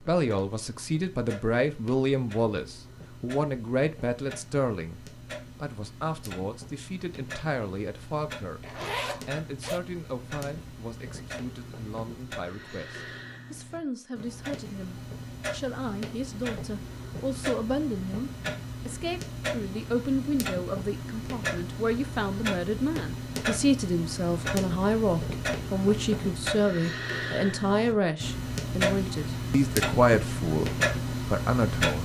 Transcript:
Balliol was succeeded by the brave William Wallace, who won a great battle at Stirling, but was afterwards defeated entirely at Falkirk, and in 1305 was executed in London by request. His friends have deserted him. Shall I, his daughter, also abandon him? Escape through the open window of the compartment where you found the murdered man. He seated himself upon a high rock from which he could survey the entire Reche and waited. He's the quiet fool, but Anatole